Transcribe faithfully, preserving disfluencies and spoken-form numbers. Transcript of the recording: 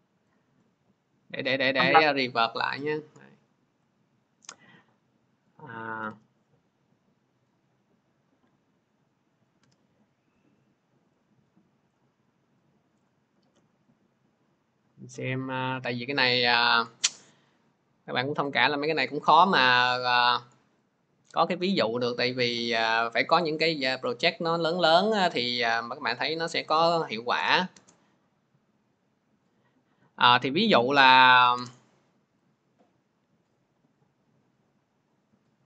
để để để để revert lại nhé. À, xem uh, tại vì cái này uh, các bạn cũng thông cảm là mấy cái này cũng khó mà uh, có cái ví dụ được, tại vì uh, phải có những cái project nó lớn lớn thì uh, các bạn thấy nó sẽ có hiệu quả. À, thì ví dụ là